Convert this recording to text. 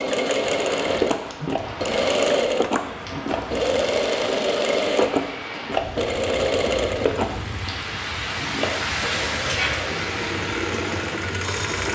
(no speech)